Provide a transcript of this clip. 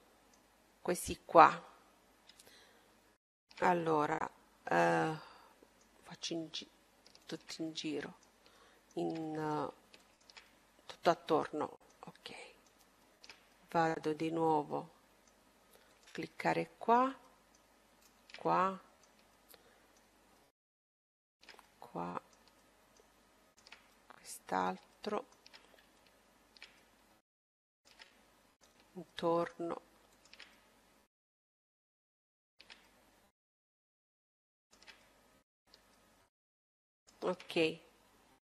questi qua. Allora faccio tutti in giro, tutto attorno. Ok, vado di nuovo, cliccare qua, qua, qua, quest'altro, intorno, ok,